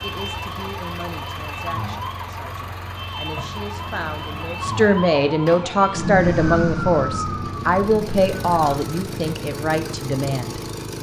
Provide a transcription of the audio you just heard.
It is to be a money transaction, Sergeant. And if she is found and no stir made and no talk started among the force, I will pay all that you think it right to demand.